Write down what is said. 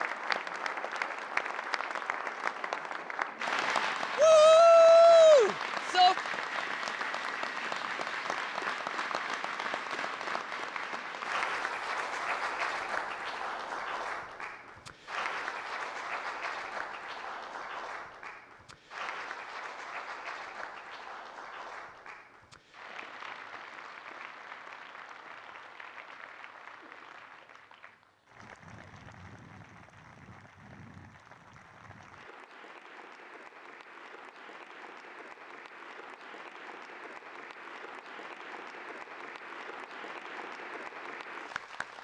Woo!